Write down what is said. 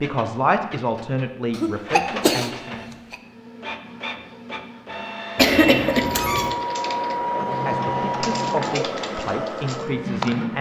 because light is alternately reflected and as the thickness of the plate increases in